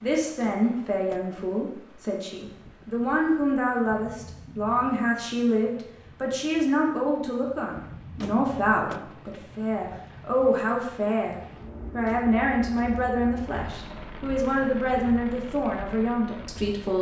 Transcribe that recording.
"This then, fair young fool," said she, "the one whom thou lovest, long hath she lived, but she is not old to look on, nor foul, but fair, oh how fair! For I have an errand to my brother in the flesh, who is one of the brethren of the Thorn over yonder."